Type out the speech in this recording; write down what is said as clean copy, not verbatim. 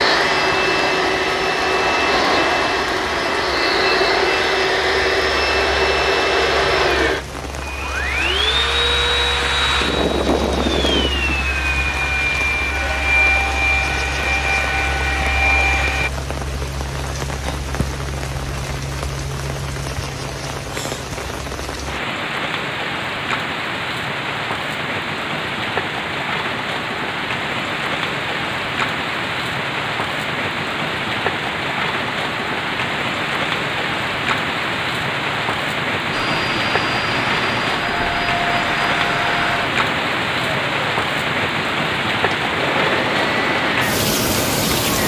(no speech)